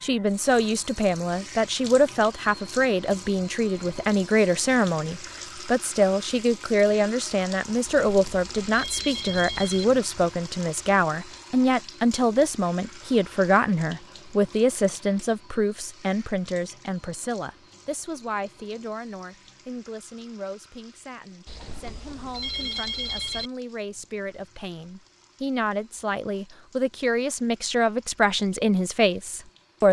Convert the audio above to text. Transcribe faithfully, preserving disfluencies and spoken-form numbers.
She'd been so used to Pamela that she would have felt half afraid of being treated with any greater ceremony, but still she could clearly understand that Mister Oglethorpe did not speak to her as he would have spoken to Miss Gower, and yet, until this moment, he had forgotten her, with the assistance of proofs and printers and Priscilla. This was why Theodora North, in glistening rose-pink satin, sent him home confronting a suddenly raised spirit of pain. He nodded slightly, with a curious mixture of expressions in his face. For